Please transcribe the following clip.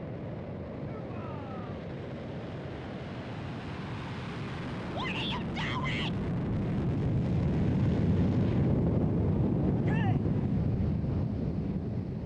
What are you doing?